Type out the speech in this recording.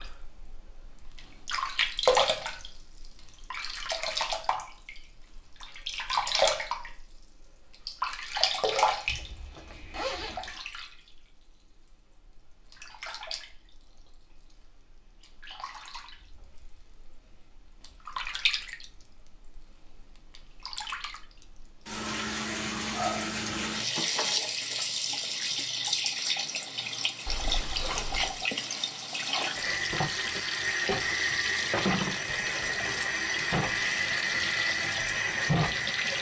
(no speech)